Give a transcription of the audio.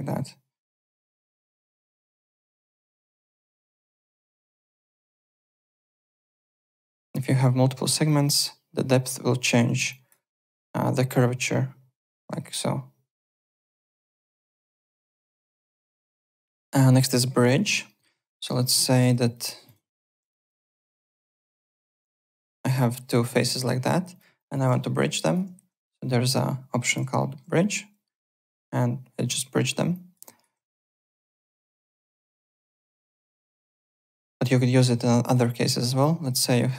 that. If you have multiple segments, the depth will change the curvature, like so. Next is bridge. So let's say that I have two faces like that, and I want to bridge them. So there's an option called bridge, and I just bridge them. But you could use it in other cases as well. Let's say you